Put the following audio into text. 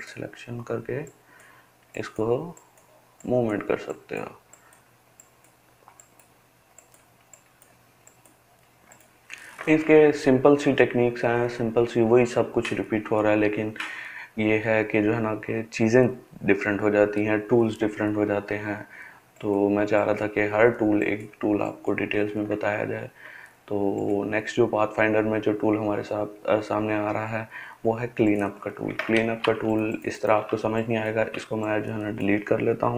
Selection करके इसको movement कर सकते हो। इसके सिंपल सी टेक्निक्स हैं, सिंपल सी वही सब कुछ रिपीट हो रहा है, लेकिन ये है कि जो है ना कि चीज़ें डिफरेंट हो जाती हैं, टूल्स डिफरेंट हो जाते हैं। तो मैं चाह रहा था कि हर टूल एक टूल आपको डिटेल्स में बताया जाए। तो नेक्स्ट जो पाथफाइंडर में जो टूल हमारे सामने आ रहा है वो है क्लीन अप का टूल। क्लीन अप का टूल इस तरह आपको समझ नहीं आएगा, इसको मैं जो है ना डिलीट कर लेता हूँ।